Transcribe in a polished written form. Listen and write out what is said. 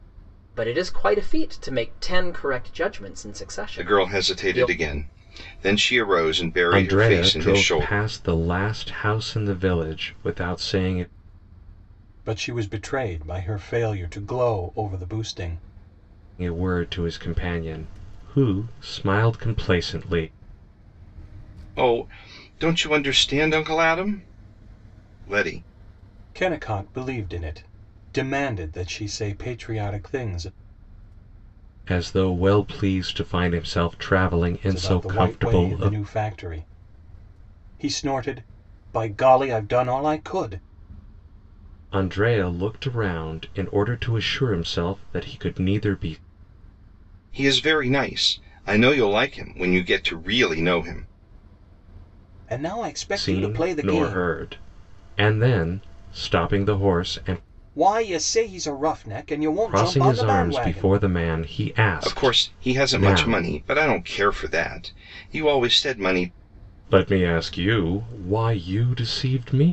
But it is quite a feat to make 10 correct judgments in succession. The girl hesitated again. Then she arose and buried her face in his shoulder. Andrea drove past the last house in the village without saying it. But she was betrayed by her failure to glow over the boosting. A word to his companion, who smiled complacently. Oh, don't you understand, Uncle Adam? Letty. Kennicott believed in it, demanded that she say patriotic things. As though well pleased to find himself traveling in so comfortable the new factory. He snorted, "By golly, I've done all I could." Andrea looked around in order to assure himself that he could neither be. He is very nice. I know you'll like him when you get to really know him. And now I expect you to play the game. Nor heard. And then, stopping the horse and... Why, you say he's a roughneck and you won't jump on the bandwagon. Crossing his arms before the man, he asked... Of course, he hasn't much money, but I don't care for that. You always said money... Let me ask you, why you deceived me?